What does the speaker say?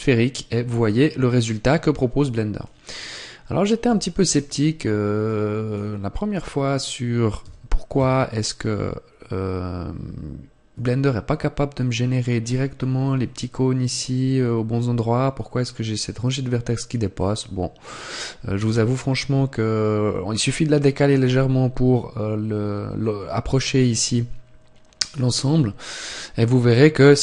sphérique et vous voyez le résultat que propose Blender. Alors j'étais un petit peu sceptique la première fois sur pourquoi est-ce que Blender n'est pas capable de me générer directement les petits cônes ici aux bons endroits. Pourquoi est-ce que j'ai cette rangée de vertex qui dépasse? Bon, je vous avoue franchement que il suffit de la décaler légèrement pour approcher ici l'ensemble, et vous verrez que